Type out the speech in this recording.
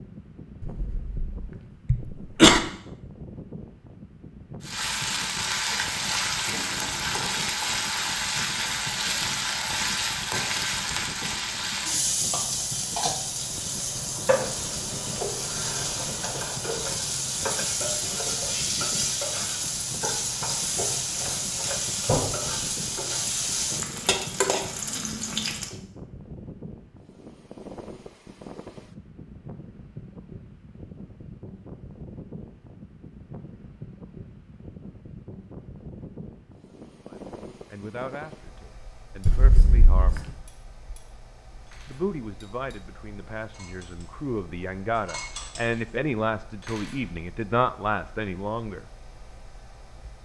Without aftertaste, and perfectly harmless. The booty was divided between the passengers and crew of the jangada, and if any lasted till the evening, it did not last any longer.